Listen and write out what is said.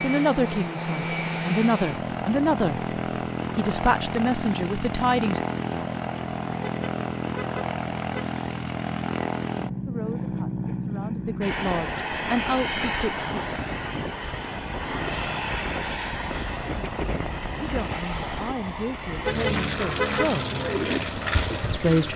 Then another came inside, and another, and another. He dispatched a messenger with the tidings. The rows of huts that surrounded the great lodge, and out betwixt them. You don't mean I am guilty of killing the first girl? It's raised